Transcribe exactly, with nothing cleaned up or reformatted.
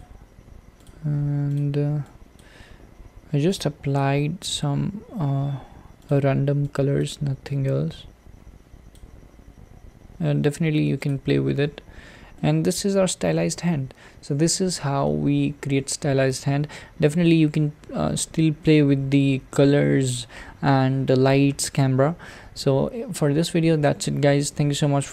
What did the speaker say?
and uh, I just applied some uh, random colors, nothing else. Uh, definitely you can play with it. And this is our stylized hand. So this is how we create stylized hand. Definitely you can uh, still play with the colors and the lights, camera. So for this video, that's it guys. Thank you so much for